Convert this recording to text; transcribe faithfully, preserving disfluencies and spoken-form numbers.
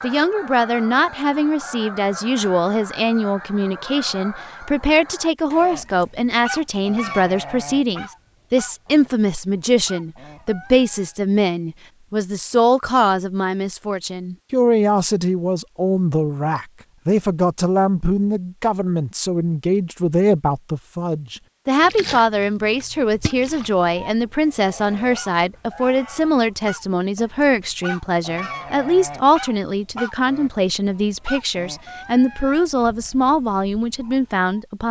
The younger brother, not having received as usual his annual communication, prepared to take a horoscope and ascertain his brother's proceedings. This infamous magician, the basest of men, was the sole cause of my misfortune. Curiosity was on the rack. They forgot to lampoon the government, so engaged were they about the fudge. The happy father embraced her with tears of joy, and the princess on her side afforded similar testimonies of her extreme pleasure, at least alternately to the contemplation of these pictures and the perusal of a small volume which had been found upon